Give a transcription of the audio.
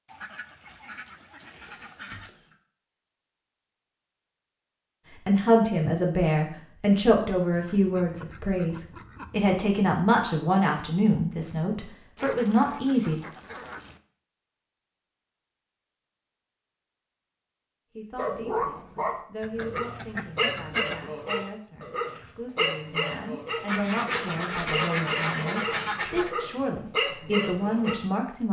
and hugged him as a bear, and choked over a few words of praise. It had taken up much of one afternoon, this note, for it was not easy. He thought deeply, though he was not thinking about Jack or Yasmer exclusively as man, and though not shared by the whole of the family. This, surely, is the one which marks him